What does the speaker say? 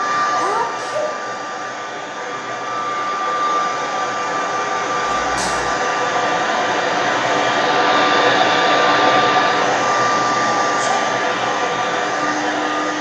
(no speech)